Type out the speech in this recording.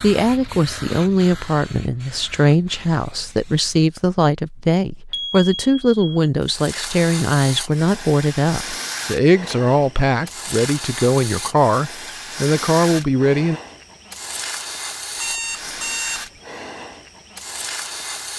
The attic was the only apartment in this strange house that received the light of day, where the two little windows like staring eyes were not boarded up. The eggs are all packed, ready to go in your car, and the car will be ready in